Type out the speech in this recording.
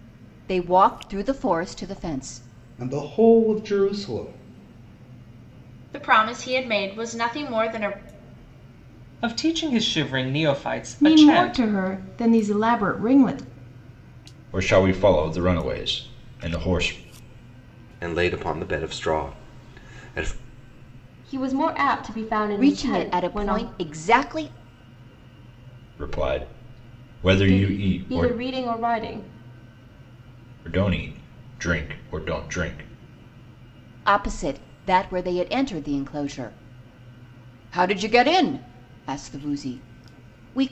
They walked through the forest to the fence. And the whole of Jerusalem. The promise he had made was nothing more than of teaching his shivering neophytes a chant. More to her than these elaborate ringlets. Or shall we follow the runaways and the horse? And laid upon the bed of straw. He was more apt to be found in reaching it at a point exactly. Replied, whether you eat or either reading or writing, or don't eat, drink or don't drink. Opposite that where they had entered the enclosure. How did you get in? Asked the Woozy.